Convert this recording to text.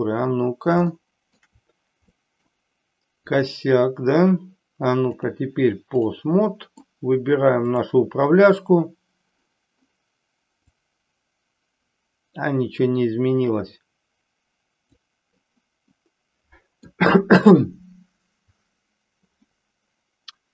А ну-ка. Косяк, да? А ну-ка теперь POS-мод. Выбираем нашу управляшку. А ничего не изменилось.